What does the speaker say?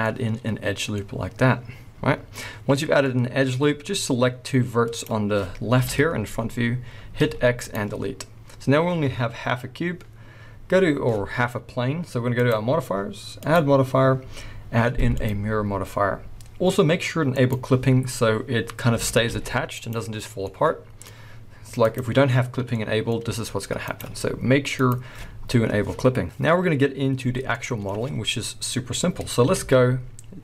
add in an edge loop like that. Right. Once you've added an edge loop, just select 2 verts on the left here in front view, hit X and delete. So now we only have half a cube, or half a plane. So we're going to go to our modifiers, add modifier, add in a mirror modifier. Also make sure to enable clipping so it kind of stays attached and doesn't just fall apart. It's like if we don't have clipping enabled, this is what's going to happen. So make sure to enable clipping. Now we're going to get into the actual modeling, which is super simple. So let's go